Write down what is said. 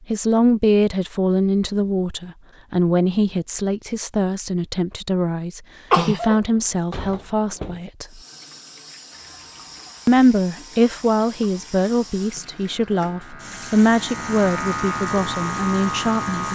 His long beard had fallen into the water, and when he had slaked his thirst and attempted to rise, he found himself held fast by it. Remember, if while he is bird or beast he should laugh, the magic word would be forgotten and the enchantment